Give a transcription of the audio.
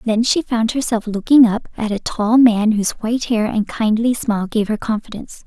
Then she found herself looking up at a tall man whose white hair and kindly smile gave her confidence.